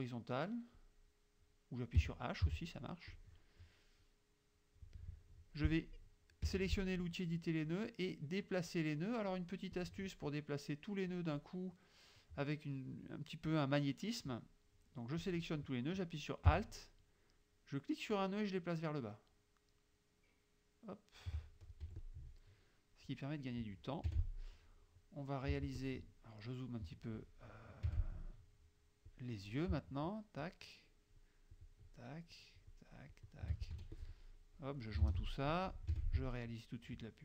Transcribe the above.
horizontale, ou j'appuie sur H aussi, ça marche. Je vais sélectionner l'outil éditer les nœuds et déplacer les nœuds. Alors une petite astuce pour déplacer tous les nœuds d'un coup avec un petit peu un magnétisme. Donc je sélectionne tous les nœuds, j'appuie sur Alt, je clique sur un nœud et je les place vers le bas. Hop. Ce qui permet de gagner du temps. On va réaliser, alors je zoome un petit peu les yeux maintenant, tac, tac, tac, tac. Hop, je joins tout ça, je réalise tout de suite la pub.